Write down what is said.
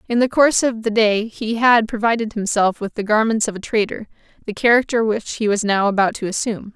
In the course of the day, he had provided himself with the garments of a trader, the character which he was now about to assume.